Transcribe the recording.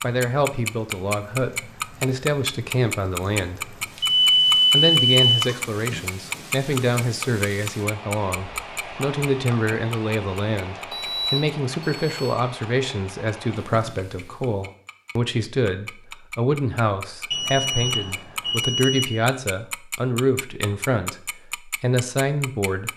By their help, he built a log hut and established a camp on the land, and then began his explorations, mapping down his survey as he went along, noting the timber and the lay of the land, and making superficial observations as to the prospect of coal, in which he stood, a wooden house, half-painted, with a dirty piazza, unroofed, in front, and a signboard